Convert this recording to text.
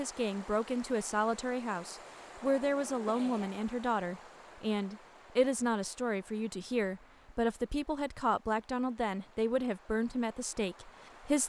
This gang broke into a solitary house where there was a lone woman and her daughter, and it is not a story for you to hear, but if the people had caught Black Donald then, they would have burned him at the stake. His